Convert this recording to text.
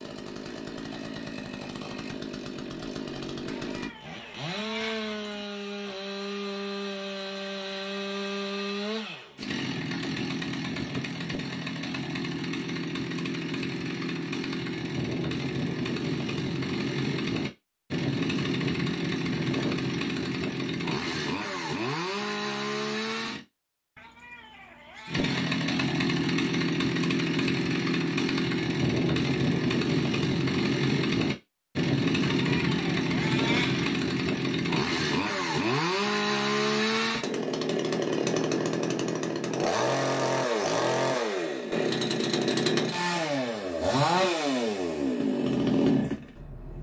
(no speech)